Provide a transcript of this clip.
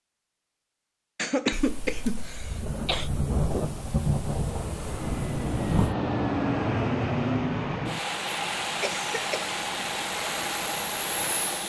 (no speech)